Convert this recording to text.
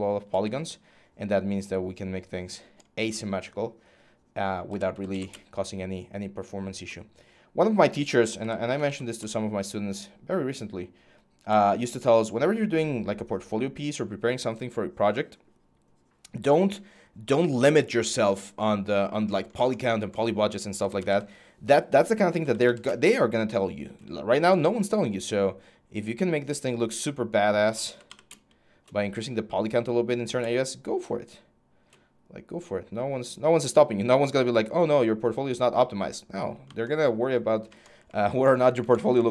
a lot of polygons, and that means that we can make things asymmetrical without really causing any performance issue. One of my teachers, and I mentioned this to some of my students very recently, used to tell us, whenever you're doing like a portfolio piece or preparing something for a project, don't limit yourself on like poly count and poly budgets and stuff like that. That's the kind of thing that they are gonna tell you. Right now, no one's telling you. So if you can make this thing look super badass by increasing the poly count a little bit in certain areas, go for it. Like, go for it. No one's stopping you. No one's gonna be like, oh no, your portfolio is not optimized. No, they're gonna worry about whether or not your portfolio looks